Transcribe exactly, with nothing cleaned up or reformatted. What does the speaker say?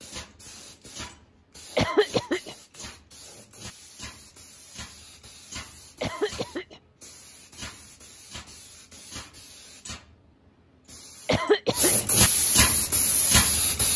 (no speech)